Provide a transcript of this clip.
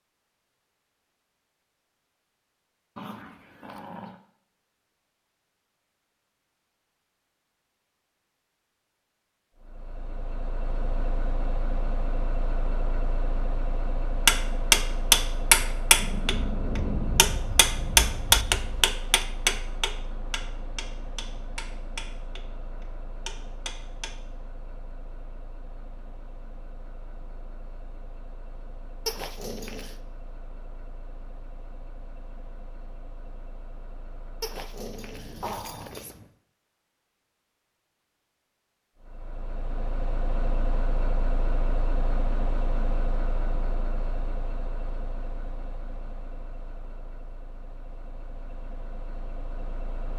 (no speech)